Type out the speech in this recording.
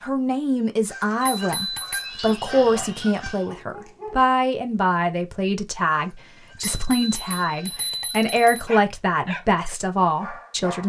Her name is Ira, but of course you can't play with her. By and by, they played tag, just plain tag, and Eric liked that best of all. Children